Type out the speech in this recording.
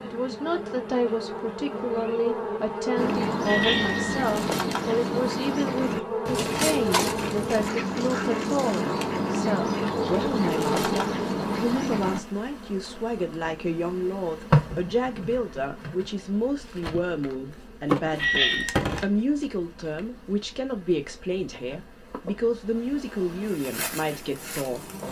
It was not that I was particularly attentive over myself, and it was even with pain that I could look at all. So, well, my love, remember last night you swaggered like a young lord, a jack builder, which is mostly wormwood and bad bones, a musical term which cannot be explained here, because the musical union might get sore.